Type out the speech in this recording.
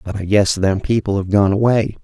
But I guess them people have gone away.